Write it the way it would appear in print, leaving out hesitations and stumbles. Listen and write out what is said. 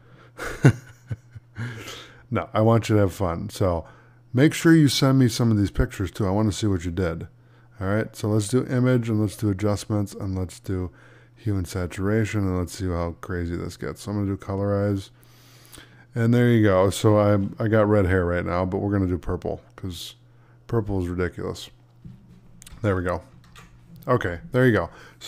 No, I want you to have fun. So make sure you send me some of these pictures too. I want to see what you did. All right, so let's do image, and let's do adjustments, and let's do hue and saturation, and let's see how crazy this gets. So I'm going to do colorize, and there you go. So I got red hair right now, but we're going to do purple because purple is ridiculous. There we go. Okay, there you go.